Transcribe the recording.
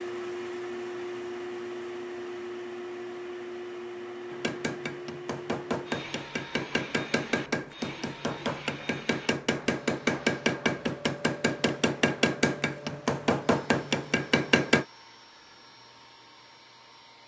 (no speech)